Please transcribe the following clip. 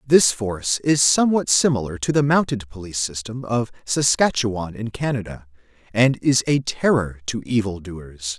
This force is somewhat similar to the mounted police system of Saskatchewan in Canada, and is a terror to evildoers.